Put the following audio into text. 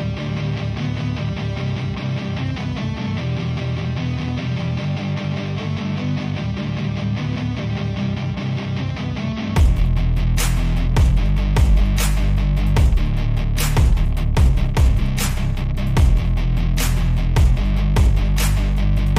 (no speech)